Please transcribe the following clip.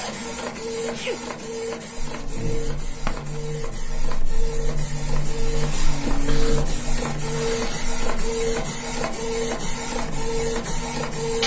(no speech)